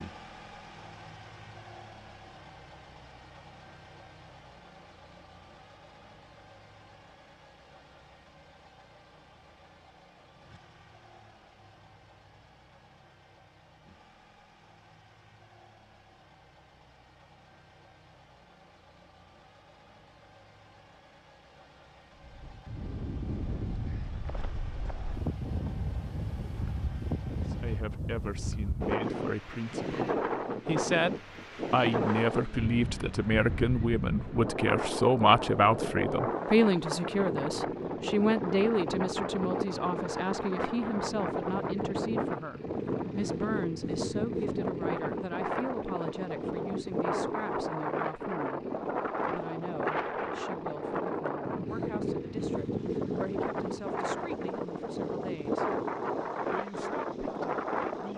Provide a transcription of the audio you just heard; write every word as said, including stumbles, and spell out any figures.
Have ever seen made for a principal, he said. I never believed that American women would care so much about freedom. Failing to secure this, she went daily to Mister Tumulty's office asking if he himself would not intercede for her. Miss Burns is so gifted a writer that I feel apologetic for using these scraps in their raw form, but I know she will forgive me. From the workhouse to the district, where he kept himself discreetly hidden for several days.